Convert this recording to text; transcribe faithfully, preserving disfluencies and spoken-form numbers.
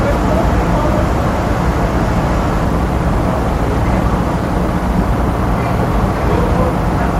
(no speech)